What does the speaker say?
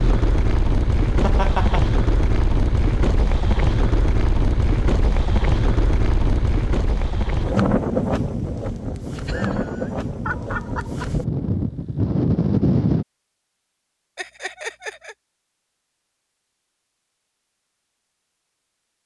(no speech)